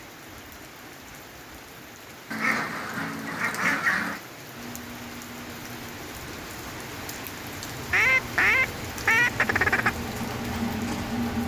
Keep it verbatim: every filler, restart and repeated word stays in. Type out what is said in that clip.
(no speech)